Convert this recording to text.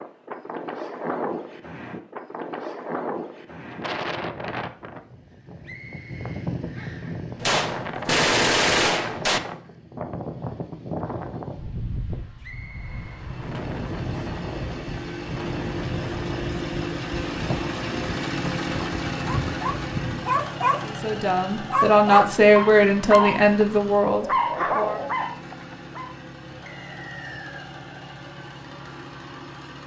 So dumb that I'll not say a word until the end of the world.